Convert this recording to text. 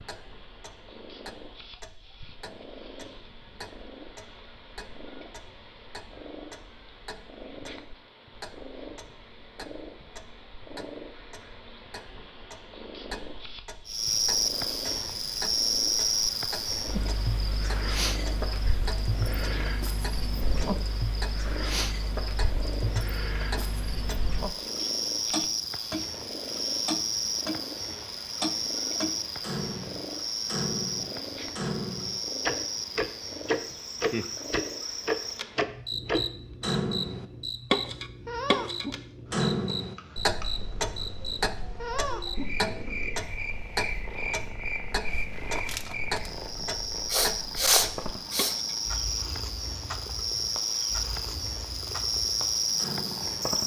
(no speech)